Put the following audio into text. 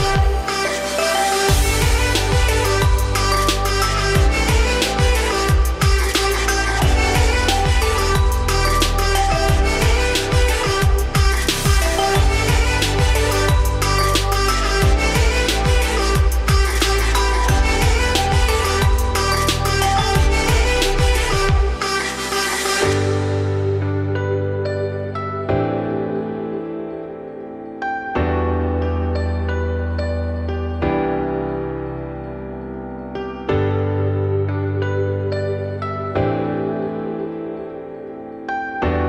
(no speech)